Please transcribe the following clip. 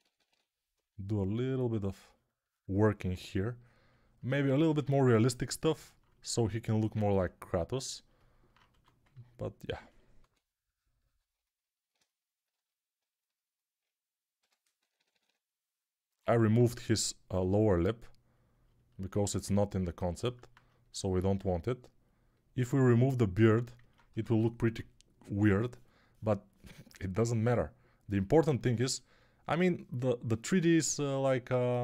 do a little bit of working here. Maybe a little bit more realistic stuff, so he can look more like Kratos. But yeah. I removed his lower lip, because it's not in the concept, so we don't want it. If we remove the beard, it will look pretty weird, but it doesn't matter. The important thing is, I mean, the 3D is like